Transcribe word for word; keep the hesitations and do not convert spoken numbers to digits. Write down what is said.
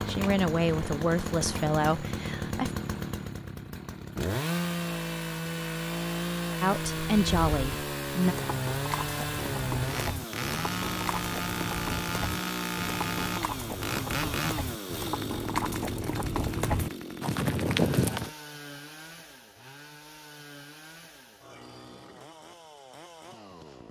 She ran away with a worthless fellow. I out and jolly. No.